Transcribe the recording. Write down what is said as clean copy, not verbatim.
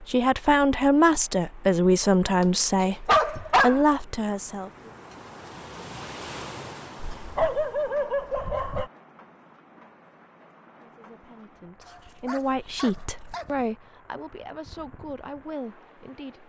She had found her master, as we sometimes say, and laughed to herself. This is a penitent in a white sheet. Pray, I will be ever so good, I will, indeed.